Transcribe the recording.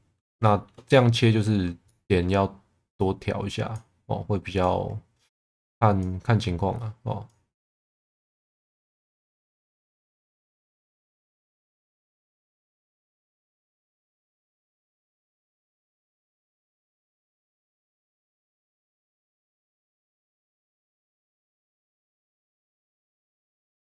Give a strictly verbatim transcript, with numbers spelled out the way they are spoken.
那这样切就是点要多调一下哦，会比较看看情况啊哦。